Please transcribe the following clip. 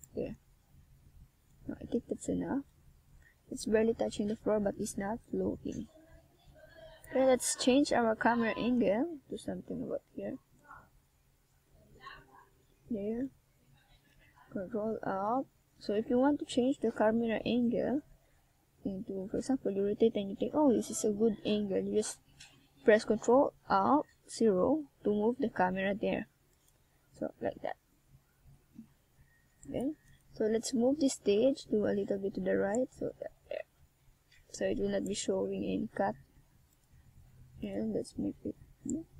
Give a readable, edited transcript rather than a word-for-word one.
Here. No, I think that's enough. It's barely touching the floor, but it's not floating. Okay, let's change our camera angle to something about here. There. Control up. So if you want to change the camera angle into, for example, you rotate and you think, oh, this is a good angle, you just press Control Alt 0 to move the camera there. So like that. Okay. So let's move this stage to a little bit to the right, so that there. So it will not be showing any cut. And let's make it